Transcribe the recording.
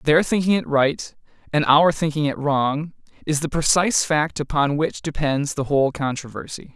their thinking it right and our thinking it wrong is the precise fact upon which depends the whole controversy.